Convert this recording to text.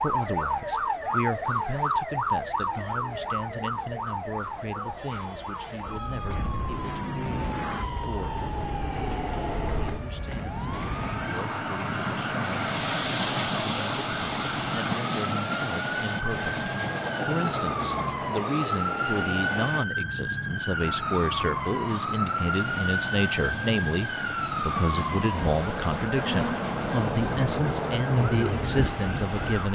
For otherwise, we are compelled to confess that God understands an infinite number of creatable things which he will never be able to create. For he understands what according to the Son and render himself imperfect. For instance, the reason for the non-existence of a square circle is indicated in its nature, namely, because it would involve a contradiction of the essence and the existence of a given